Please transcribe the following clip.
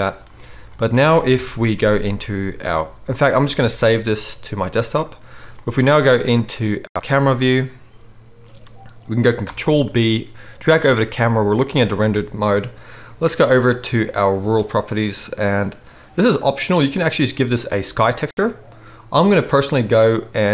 that. But now if we go into in fact, I'm just going to save this to my desktop. If we now go into our camera view, we can go Control B, drag over the camera. We're looking at the rendered mode. Let's go over to our rural properties, and this is optional. You can actually just give this a sky texture. I'm going to personally go and